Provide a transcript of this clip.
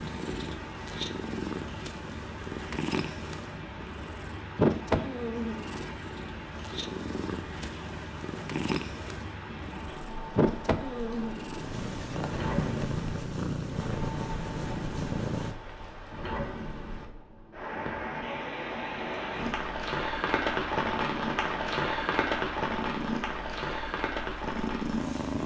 (no speech)